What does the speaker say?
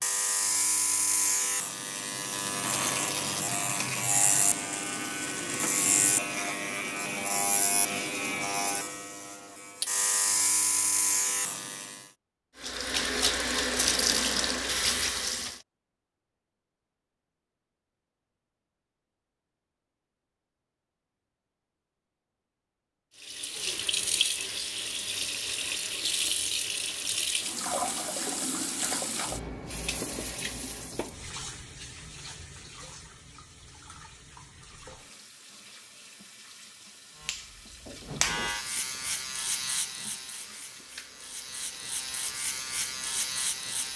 (no speech)